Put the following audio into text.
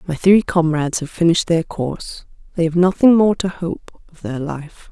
My 3 comrades have finished their course. They have nothing more to hope of their life.